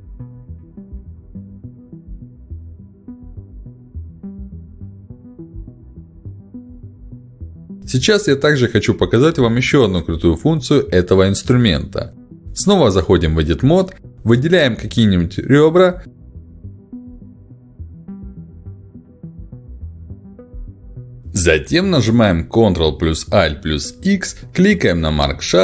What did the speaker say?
Сейчас я также хочу показать вам еще одну крутую функцию этого инструмента. Снова заходим в Edit Mode, выделяем какие-нибудь ребра. Затем нажимаем Ctrl+Alt+X, кликаем на Mark Shadow.